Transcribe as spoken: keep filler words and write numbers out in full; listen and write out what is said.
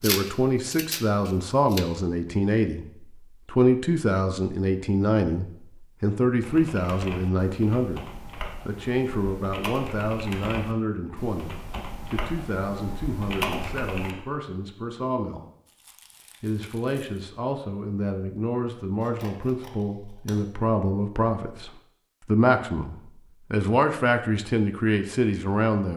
There were twenty-six thousand sawmills in eighteen eighty, twenty-two thousand in eighteen ninety, and thirty-three thousand in nineteen hundred, a change from about one thousand nine hundred twenty to two thousand two hundred seventy persons per sawmill. It is fallacious also in that it ignores the marginal principle in the problem of profits. The maximum. As large factories tend to create cities around them,